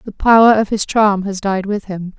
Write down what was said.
The power of his charm has died with him,